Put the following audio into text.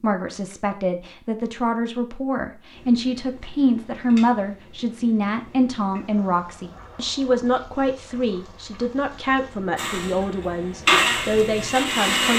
Margaret suspected that the Trotters were poor, and she took pains that her mother should see Nat and Tom and Roxy. She was not quite 3. She did not count for much with the older ones, though they sometimes